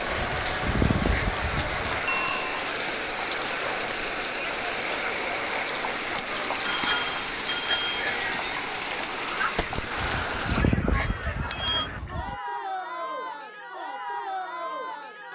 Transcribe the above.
(no speech)